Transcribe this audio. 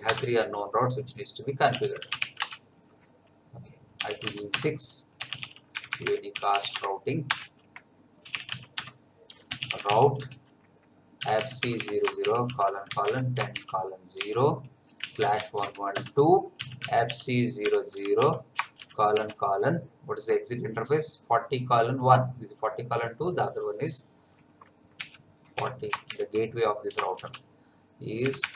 have 3 unknown routes which needs to be configured. Okay, IPv6 unicast routing route fc00:10:0/112 fc00: what is the exit interface? 40:1. This is 40:2. The other one is 40. The gateway of this router is